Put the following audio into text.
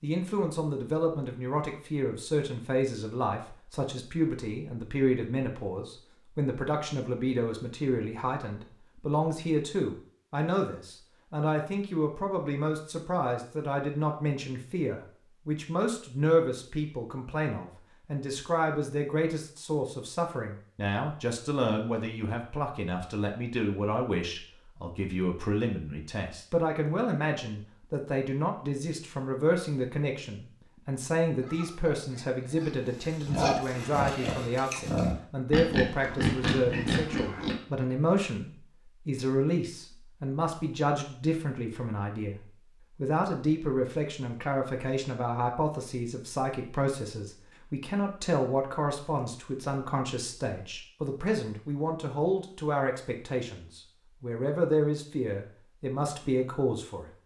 The influence on the development of neurotic fear of certain phases of life, such as puberty and the period of menopause, when the production of libido is materially heightened, belongs here too. I know this, and I think you are probably most surprised that I did not mention fear, which most nervous people complain of and describe as their greatest source of suffering. Now, just to learn whether you have pluck enough to let me do what I wish, I'll give you a preliminary test. But I can well imagine that they do not desist from reversing the connection and saying that these persons have exhibited a tendency to anxiety from the outset and therefore practice reserve and sexual. But an emotion is a release and must be judged differently from an idea. Without a deeper reflection and clarification of our hypotheses of psychic processes, we cannot tell what corresponds to its unconscious stage. For the present, we want to hold to our expectations. Wherever there is fear, there must be a cause for it.